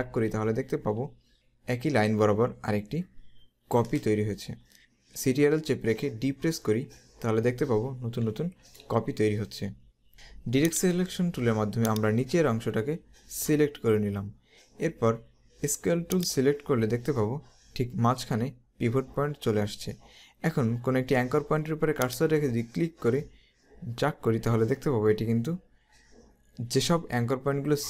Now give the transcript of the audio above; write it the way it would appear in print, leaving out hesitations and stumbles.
করি তাহলে দেখতে পাবো একই লাইন বরাবর আরেকটি কপি তৈরি হয়েছে। সিটিআরএল চেপ রেখে ডি প্রেস করি তাহলে দেখতে পাবো নতুন নতুন কপি তৈরি হচ্ছে। ডিরেক্ট সিলেকশন টুলের মাধ্যমে আমরা নিচের অংশটাকে সিলেক্ট করে নিলাম। এরপর স্কেল টুল সিলেক্ট করলে দেখতে পাবো ঠিক মাঝখানে পিভট পয়েন্ট চলে আসছে। এখন কোনো একটি অ্যাঙ্কর পয়েন্টের উপরে কার্সর রেখে যদি ক্লিক করে ড্র্যাগ করি তাহলে দেখতে পাবো এটি কিন্তু যেসব অ্যাঙ্কর পয়েন্টগুলো